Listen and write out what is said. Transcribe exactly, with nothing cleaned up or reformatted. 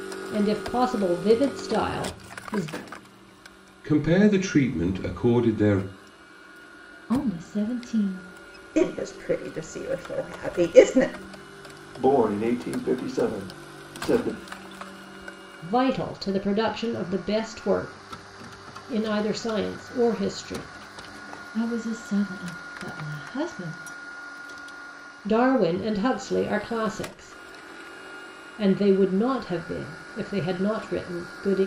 and if possible vivid style is... Compare the treatment accorded there. Oh, Miss Seventeen. It is pretty to see her so happy, isn't it? Born in eighteen fifty-seven. Seven. Vital to the production of the best work in either science or history. I was a son of my husband. Darwin and Huxley are classics, and they would not have been if they had not written good